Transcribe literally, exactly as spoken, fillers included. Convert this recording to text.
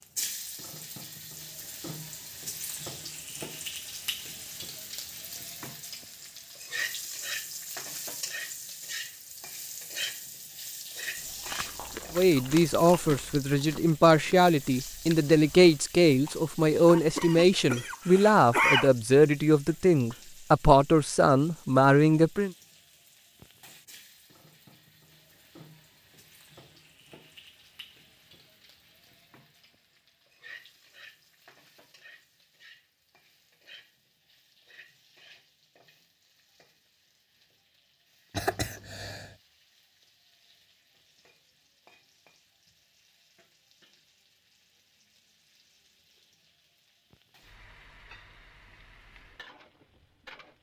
Weighed these offers with rigid impartiality in the delicate scales of my own estimation. We laugh at the absurdity of the thing. A potter's son marrying a prince.